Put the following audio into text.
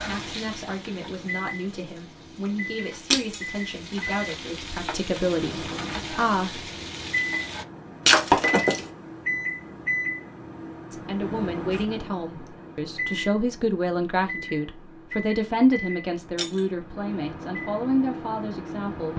Astyanakh's argument was not new to him. When he gave it serious attention, he doubted its practicability. And a woman waiting at home to show his goodwill and gratitude, for they defended him against their ruder playmates, and following their father's example,